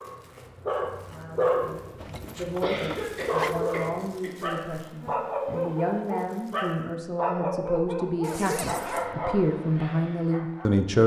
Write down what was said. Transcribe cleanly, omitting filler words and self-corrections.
The boy had one long, beautiful impression, and the young man whom Ursula had supposed to be a captain appeared from behind the loom.